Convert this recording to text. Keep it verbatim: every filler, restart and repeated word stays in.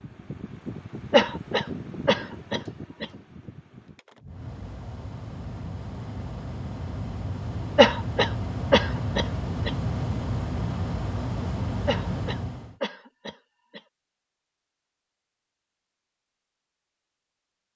(no speech)